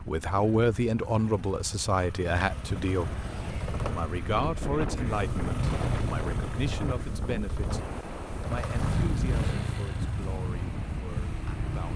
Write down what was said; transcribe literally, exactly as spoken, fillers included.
with how worthy and honorable a society I had to deal. My regard for its enlightenment, my recognition of its benefits, my enthusiasm for its glory were unbounded.